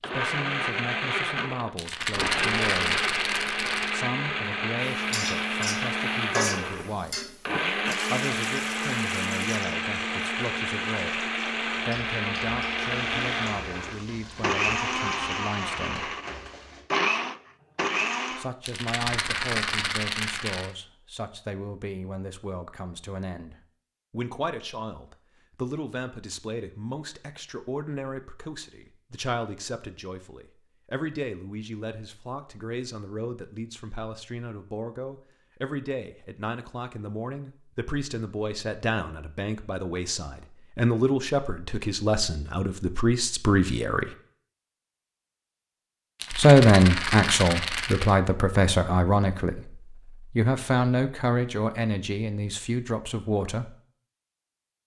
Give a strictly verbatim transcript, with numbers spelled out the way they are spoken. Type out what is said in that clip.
Specimens of magnificent marbles clothed the wall, some of a greyish agate fantastically veined with white, others of rich crimson or yellow dashed with splotches of red. Then came dark cherry-coloured marbles relieved by the lighter tints of limestone, such as my eyes behold these virgin stores, such they will be when this world comes to an end. When quite a child, the little Vampa displayed a most extraordinary precocity. The child accepted joyfully. Every day Luigi led his flock to graze on the road that leads from Palestrina to Borgo. Every day, at nine o'clock in the morning, the priest and the boy sat down at a bank by the wayside, and the little shepherd took his lesson out of the priest's breviary. "So then, Axel," replied the professor ironically, "you have found no courage or energy in these few drops of water?"